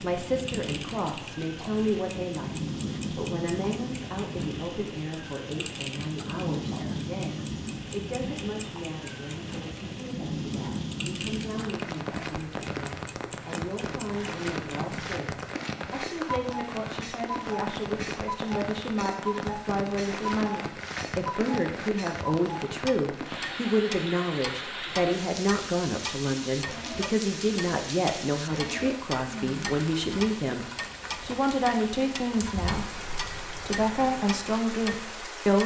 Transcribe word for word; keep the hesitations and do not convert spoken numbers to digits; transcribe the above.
My sister and Crocs may tell me what they like, but when a man's out in the open air for eight or nine hours every day, it doesn't much matter where he's going to do that. You come down with me and you'll find in the well safe. As she was leaving the court, she said to the usher with the question whether she might give the driver a little money. If Bernard could have owned the truth, he would have acknowledged that he had not gone up to London because he did not yet know how to treat Crosby when he should meet him. She wanted only two things now, tobacco and strong drink.